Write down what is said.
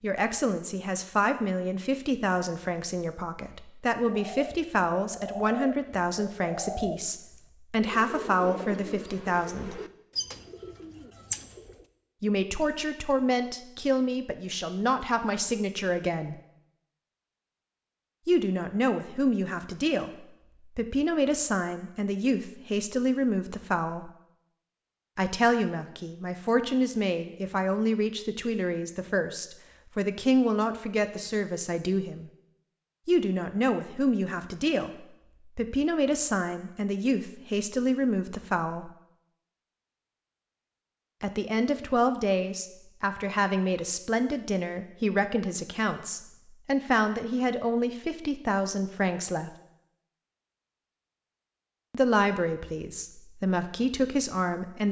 Your Excellency has 5,050,000 francs in your pocket. That will be 50 fowls at 100,000 francs apiece, and half a fowl for the 50,000. You may torture, torment, kill me, but you shall not have my signature again. You do not know with whom you have to deal. Peppino made a sign, and the youth hastily removed the fowl. I tell you, Marquis, my fortune is made if I only reach the Tuileries the first, for the king will not forget the service I do him. You do not know with whom you have to deal. Peppino made a sign, and the youth hastily removed the fowl. At the end of 12 days, after having made a splendid dinner, he reckoned his accounts, and found that he had only 50,000 francs left. The library, please. The Marquis took his arm, and